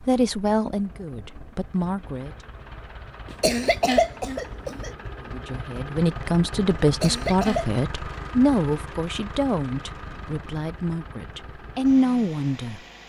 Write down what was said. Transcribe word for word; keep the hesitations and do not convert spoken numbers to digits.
That is well and good, but Margaret, with your head when it comes to the business part of it. No, of course you don't, replied Margaret. And no wonder.